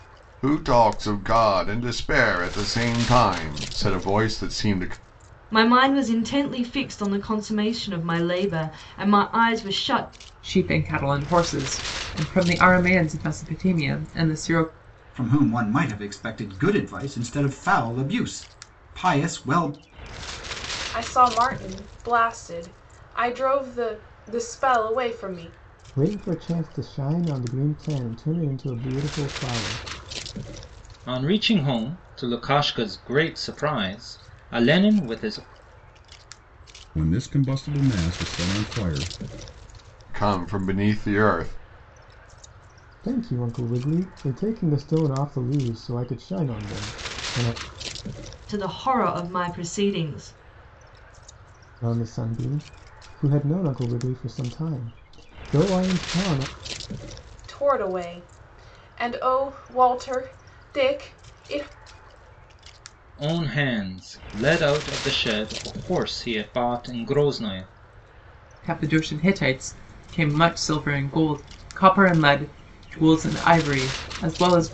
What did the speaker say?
"Who talks of God and despair at the same time?" said a voice that seemed to... My mind was intently fixed on the consummation of my labour, and my eyes were shut. Sheep and cattle and horses, and from the Aramaeans of Mesopotamia, and the Syro... From whom one might have expected good advice instead of foul abuse. Pious, well... I saw Martin blasted. I drove the spell away from me. Waiting for a chance to shine on the green plant and turn it into a beautiful flower. On reaching home, to Lukashka's great surprise, Olenin with his... When this combustible mass was set on fire... Come from beneath the earth. Thank you, Uncle Wiggily, for taking the stone off the leaves so I could shine on them. To the horror of my proceedings. On the Sunbeam, who had known Uncle Wiggily for some time. Go I in town... Tore it away. And oh, Walter, Dick, it... Own hands led out of the shed a horse he had bought in Groznoye. Cappadocian Hittites came much silver and gold, copper and lead, jewels and ivory, as well as